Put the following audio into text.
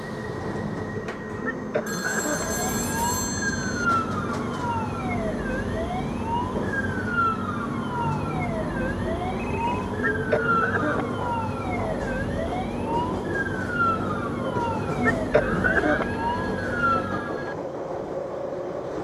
(no speech)